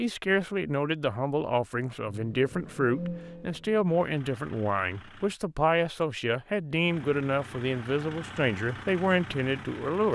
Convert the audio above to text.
He scarcely noted the humble offerings of indifferent fruit, and still more indifferent wine, which the pious Socia had deemed good enough for the invisible stranger they were intended to allure.